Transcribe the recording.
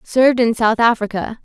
served in South Africa.